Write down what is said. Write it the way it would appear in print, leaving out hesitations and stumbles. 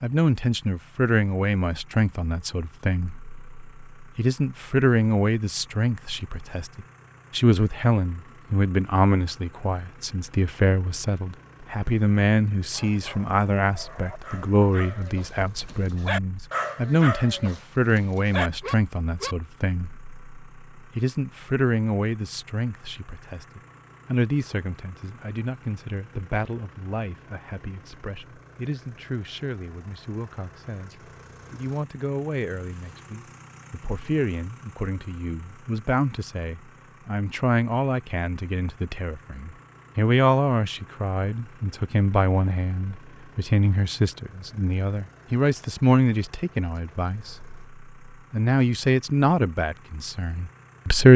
I've no intention of frittering away my strength on that sort of thing." "It isn't frittering away the strength," she protested. She was with Helen, who had been ominously quiet since the affair was settled. Happy the man who sees from either aspect the glory of these outspread wings. "I've no intention of frittering away my strength on that sort of thing." "It isn't frittering away the strength," she protested. "Under these circumstances, I do not consider the battle of life a happy expression. It isn't true, surely, what Mr. Wilcox says, that you want to go away early next week. The Porphyrion, according to you, was bound to say, 'I am trying all I can to get into the tariff ring.' Here we all are," she cried, and took him by one hand, retaining her sister's in the other. "He writes this morning that he's taken our advice. And now you say it's not a bad concern. Absurd